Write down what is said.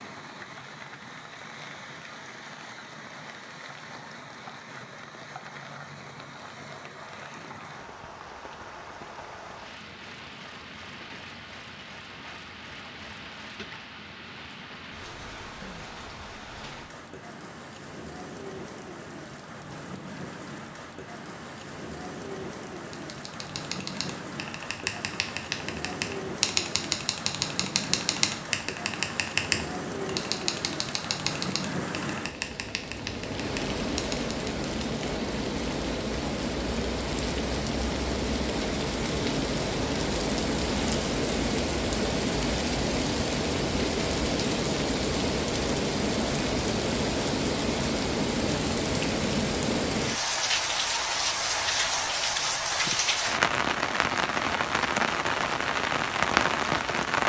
(no speech)